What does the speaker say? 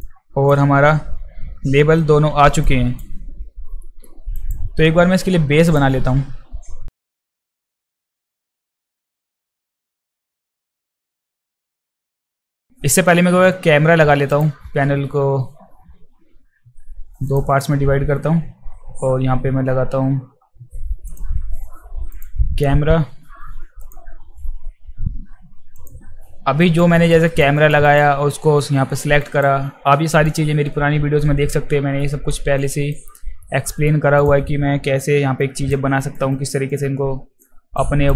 और हमारा लेबल दोनों आ चुके हैं। तो एक बार मैं इसके लिए बेस बना लेता हूँ। इससे पहले मैं कैमरा लगा लेता हूँ। पैनल को 2 पार्ट्स में डिवाइड करता हूँ और यहाँ पे मैं लगाता हूँ कैमरा। अभी जो मैंने जैसे कैमरा लगाया और उसको यहाँ पे सिलेक्ट करा, आप ये सारी चीज़ें मेरी पुरानी वीडियोस में देख सकते हैं। मैंने ये सब कुछ पहले से एक्सप्लेन करा हुआ है कि मैं कैसे यहाँ पे एक चीज़ें बना सकता हूँ, किस तरीके से इनको अपने